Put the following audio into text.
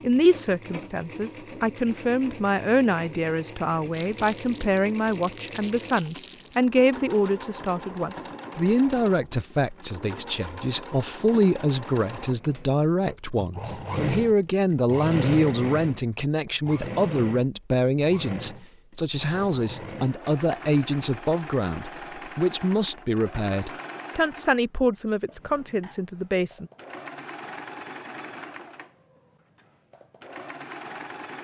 In these circumstances, I confirmed my own idea as to our way by comparing my watch and the sun, and gave the order to start at once. The indirect effects of these changes are fully as great as the direct ones. And here again the land yields rent in connection with other rent-bearing agents, such as houses and other agents above ground, which must be repaired. Tunt Sunny poured some of its contents into the basin.